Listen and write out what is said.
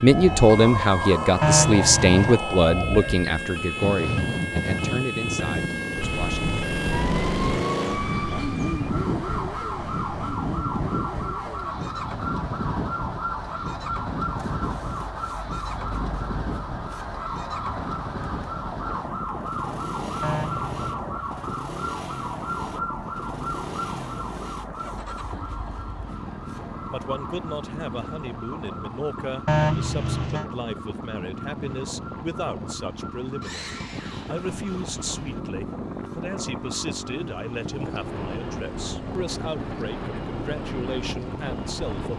Mitya told him how he had got the sleeve stained with blood looking after Grigori, and had turned it inside, was washing it. But one could not have a honeymoon in Menorca and a subsequent life of married happiness without such preliminary. I refused sweetly, but as he persisted, I let him have my address. For an outbreak of congratulation and self